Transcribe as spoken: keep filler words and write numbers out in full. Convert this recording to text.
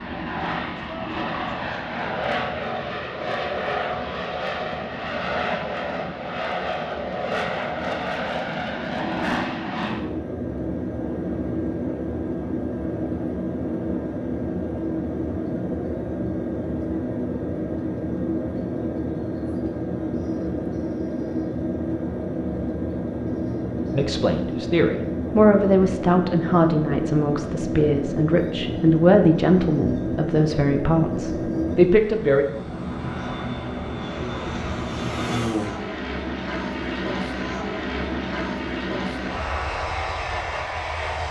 Explained his theory. Moreover, they were stout and hardy knights amongst the spears, and rich and worthy gentlemen of those very parts. They picked up very...